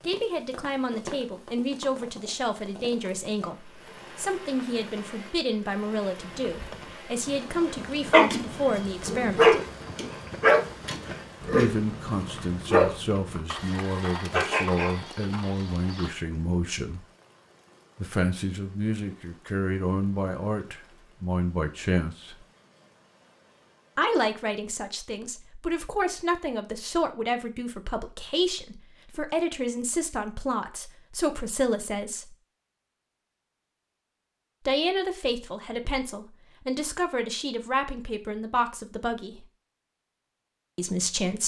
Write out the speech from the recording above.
Davy had to climb on the table and reach over to the shelf at a dangerous angle, something he had been forbidden by Marilla to do, as he had come to grief once before in the experiment. Even Constance herself is no other with a slower and more languishing motion. The fancies of music are carried on by art, mine by chance. I like writing such things, but of course nothing of the sort would ever do for publication, for editors insist on plots, so Priscilla says. Diana the Faithful had a pencil, and discovered a sheet of wrapping paper in the box of the buggy. Miss Chance.